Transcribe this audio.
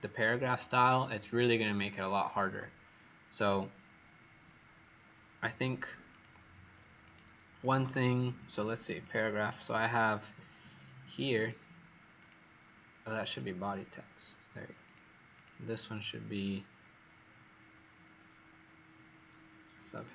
the paragraph style, it's really going to make it a lot harder. So I think one thing, so let's see, paragraph, so I have here, oh, that should be body text, there you go. This one should be